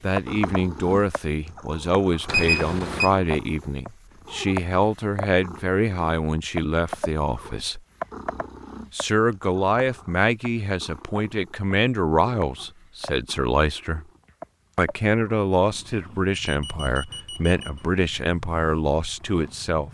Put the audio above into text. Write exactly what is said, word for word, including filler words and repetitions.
That evening, Dorothy was always paid on the Friday evening. She held her head very high when she left the office. "Sir Goliath Maggie has appointed Commander Riles," said Sir Leicester. A Canada lost to the British Empire meant a British Empire lost to itself.